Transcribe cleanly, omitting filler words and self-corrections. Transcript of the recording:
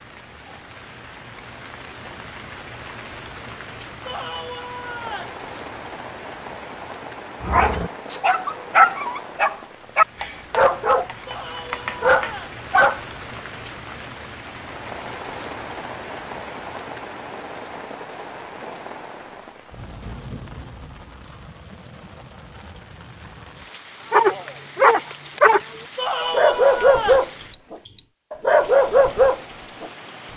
(no speech)